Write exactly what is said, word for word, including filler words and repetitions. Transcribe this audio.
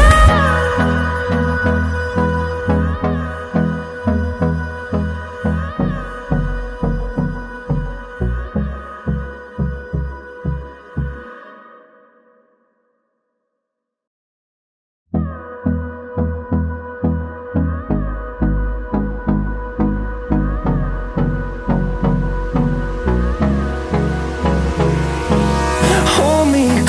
(no speech)